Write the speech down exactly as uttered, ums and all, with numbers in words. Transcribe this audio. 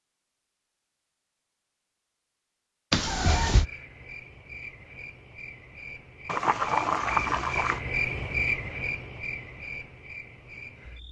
(no speech)